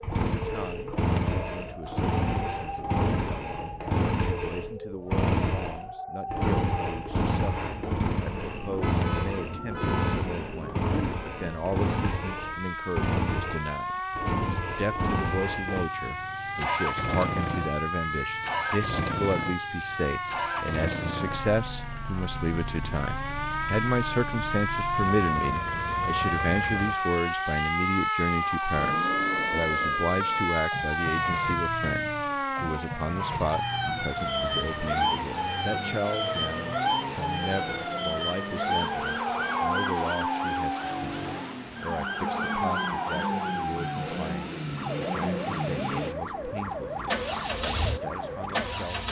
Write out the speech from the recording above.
Over time, they learn to assert their sense of ownership in relation to the world around them, not guilt by which to suffer, and repose in any attempt to assimilate when, then, all assistance and encouragement is denied. It is deaf to the voice of nature, refuse to hearken to that of ambition. This will at least be safe, and as to success, we must leave it to time. Had my circumstances permitted me, I should have answered these words by an immediate journey to Paris, but I was obliged to act by the agency of a friend, who was upon the spot and present at the opening of the gate. That Charles Manning shall never, while life is lent me, know the loss she has sustained, for I fixed upon exacting in lieu of compliance, which I am convinced is the most painful thing, by satisfying myself